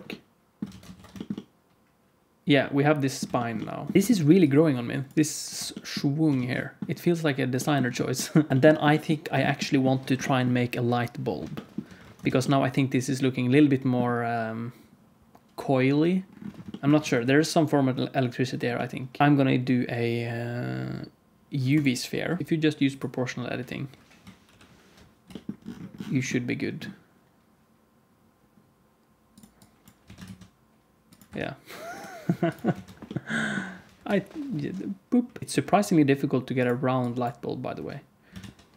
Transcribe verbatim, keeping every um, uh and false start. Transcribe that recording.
Yeah, we have this spine now. This is really growing on me. This schwung here. It feels like a designer choice. And then I think I actually want to try and make a light bulb. Because now I think this is looking a little bit more um, coily. I'm not sure. There's some form of electricity there, I think. I'm gonna do a uh, U V sphere. If you just use proportional editing, you should be good. Yeah. I, boop. It's surprisingly difficult to get a round light bulb, by the way.